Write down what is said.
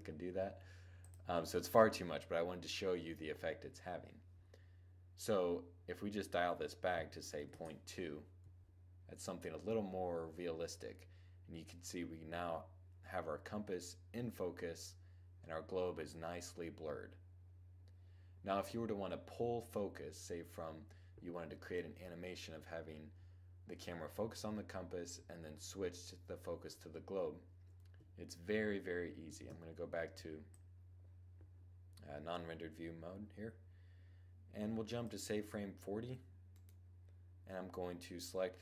can do that. So it's far too much, but I wanted to show you the effect it's having. So if we just dial this back to say 0.2, that's something a little more realistic. And you can see we now have our compass in focus and our globe is nicely blurred. Now if you were to want to pull focus, say from you wanted to create an animation of having the camera focus on the compass and then switch the focus to the globe, it's very, very easy. I'm going to go back to non-rendered view mode here, and we'll jump to say frame 40, and I'm going to select